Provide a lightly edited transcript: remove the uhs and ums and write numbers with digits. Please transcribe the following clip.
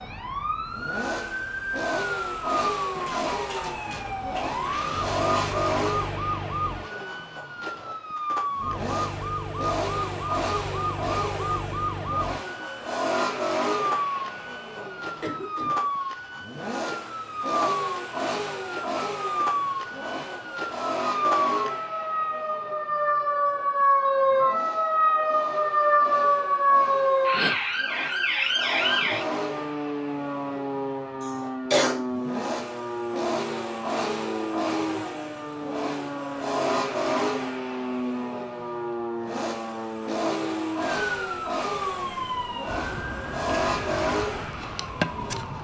(no speech)